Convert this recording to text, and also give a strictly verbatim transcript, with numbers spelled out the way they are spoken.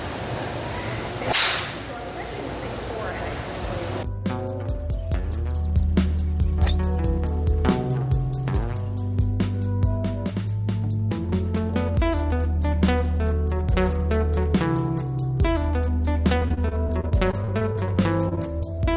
(no speech)